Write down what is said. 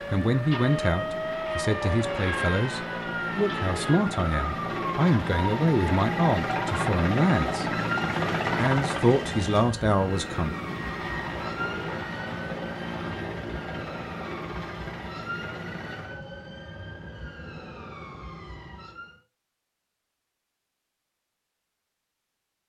And when he went out, he said to his playfellows, "Look how smart I am. I am going away with my aunt to foreign lands." Hans thought his last hour was come.